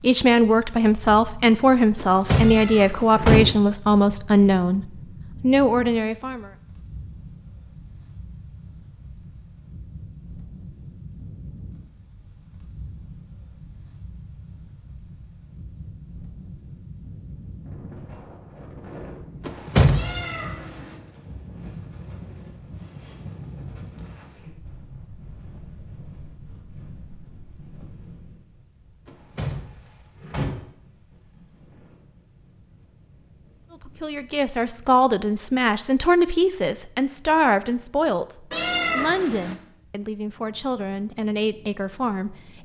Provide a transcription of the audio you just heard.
Each man worked by himself and for himself, and the idea of cooperation was almost unknown. No ordinary farmer. Peculiar gifts are scalded and smashed and torn to pieces and starved and spoiled. London, leaving 4 children and an 8-acre farm,